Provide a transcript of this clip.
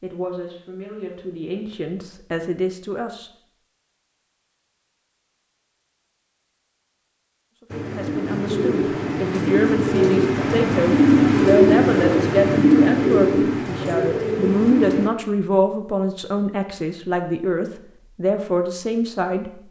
It was as familiar to the ancients as it is to us. It has been understood that the German feelings of potato. They'll never let us get into Antwerp, he shouted. The moon does not revolve upon its own axis like the earth, therefore the same side